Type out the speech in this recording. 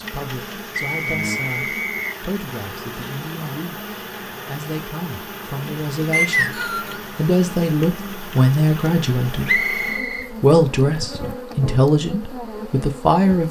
public to help them sell photographs of the Indian youth as they come from the reservation and as they look when they are graduated, well dressed, intelligent, with the fire of